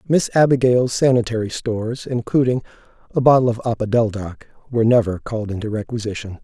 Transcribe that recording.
Miss Abigail's sanitary stores, including a bottle of Opodeldoc, were never called into requisition.